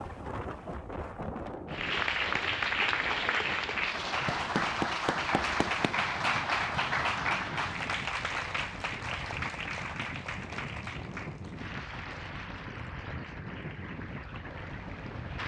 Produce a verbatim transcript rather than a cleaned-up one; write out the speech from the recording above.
(no speech)